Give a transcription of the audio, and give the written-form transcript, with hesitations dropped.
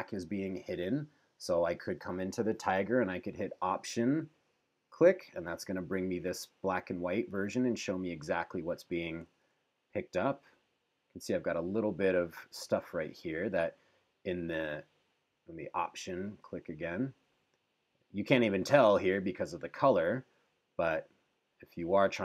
is being hidden. So I could come into the Tiger and I could hit Option, click, and that's going to bring me this black and white version and show me exactly what's being picked up. You can see I've got a little bit of stuff right here that in the Option, click again. You can't even tell here because of the color, but if you are trying